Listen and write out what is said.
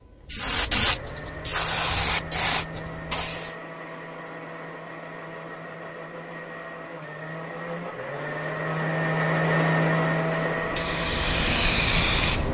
(no speech)